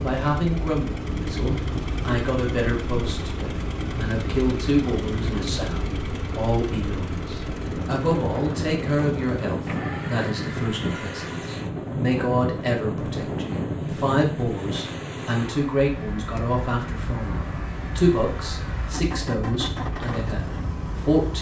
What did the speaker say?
But I haven't grown, so I got a better post today, and I've killed 2 boars and a sow, all eagles. Above all, take care of your health. That is the first of precedence. May God ever protect you. 5 boars and 2 great ones got off after falling. 2 bucks, 6 does and a cow. 14